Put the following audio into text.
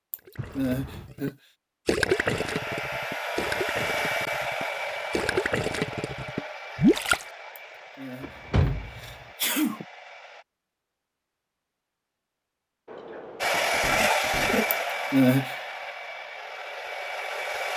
(no speech)